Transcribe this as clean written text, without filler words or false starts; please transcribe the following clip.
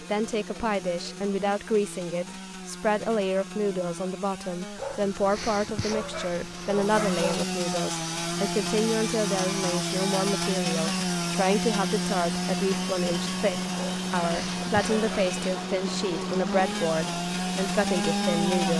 Then take a pie dish and without greasing it, spread a layer of noodles on the bottom, then pour part of the mixture, then another layer of noodles, and continue until there remains no more material, trying to have the tart at least 1 inch thick. Flatten the paste to a thin sheet on a breadboard and cut into thin noodles.